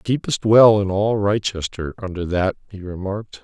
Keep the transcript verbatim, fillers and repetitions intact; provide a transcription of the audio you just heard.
Keep us dwell in all Wrychester under that, he remarked.